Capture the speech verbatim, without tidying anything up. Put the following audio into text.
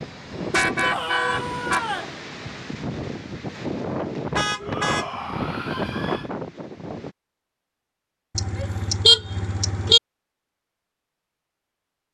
(no speech)